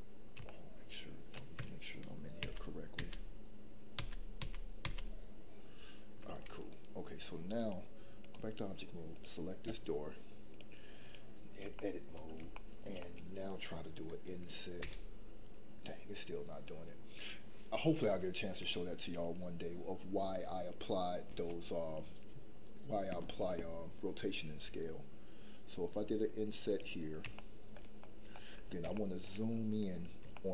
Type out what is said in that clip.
Make sure I'm in here correctly. All right, cool. Okay, so now go back to object mode, select this door, edit mode, and now try to do an inset. Dang, it's still not doing it. Hopefully I'll get a chance to show that to y'all one day of why I applied those, why I apply rotation and scale. So if I did an inset here, then I want to zoom in